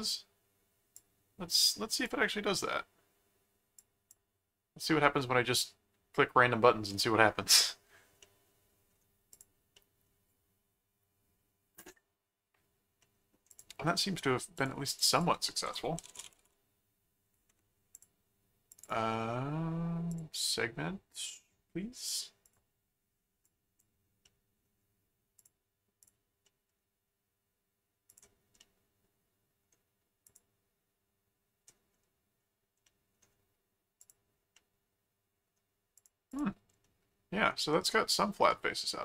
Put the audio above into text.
Let's see if it actually does that. Let's see what happens when I just click random buttons and see what happens. And that seems to have been at least somewhat successful. Segment, please. Yeah, so that's got some flat faces out